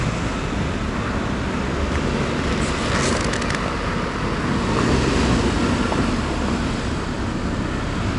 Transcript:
(no speech)